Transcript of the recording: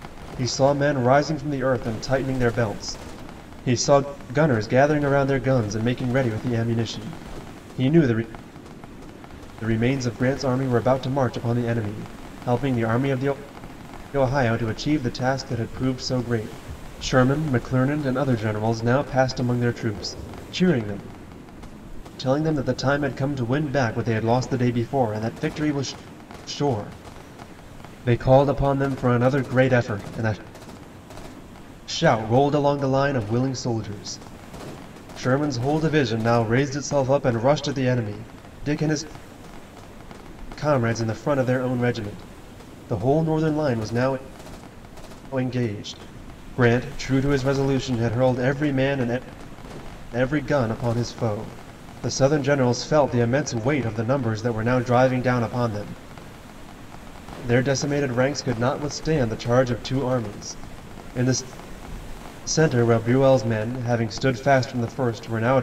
He saw men rising from the earth and tightening their belts. He saw gunners gathering around their guns and making ready with the ammunition. He knew the remains of Grant's army were about to march upon the enemy, helping the Army of the Ohio to achieve the task that had proved so great. Sherman, McClernand, and other generals now passed among their troops, cheering them, telling them that the time had come to win back what they had lost the day before, and that victory was sure. They called upon them for another great effort, and a shout rolled along the line of willing soldiers. Sherman's whole division now raised itself up and rushed at the enemy, Dick and his comrades in the front of their own regiment. The whole northern line was now engaged. Grant, true to his resolution, had hurled every man and every gun upon his foe. The Southern generals felt the immense weight of the numbers that were now driving down upon them. Their decimated ranks could not withstand the charge of two armies. In the center, where Buell's men, having stood fast from the first, were now